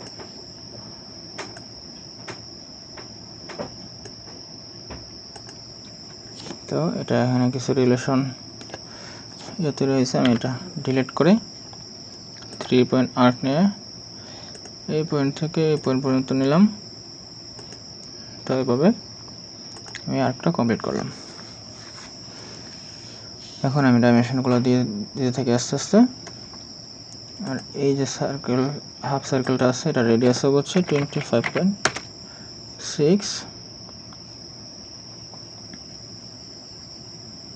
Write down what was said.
তো এটা এখানে কিছু রিলেশন ইয়ে রয়েছে, আমি এটা ডিলিট করে 3.8 নিয়ে এই পয়েন্ট থেকে এই পয়েন্ট পর্যন্ত নিলাম। তো এইভাবে আমি আর্কটা কমপ্লিট করলাম। এখন আমি ডাইমেনশনগুলো দিয়ে থাকি আস্তে আস্তে। আর এই যে সার্কেল হাফ সার্কেলটা আছে এটা রেডিয়াস হচ্ছে 25.6